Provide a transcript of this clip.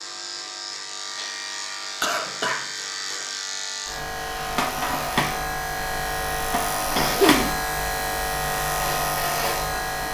(no speech)